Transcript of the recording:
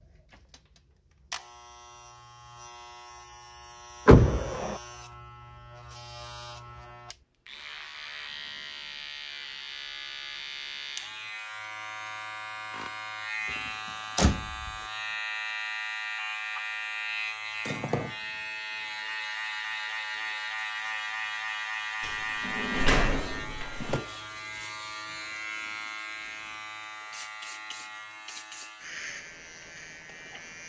(no speech)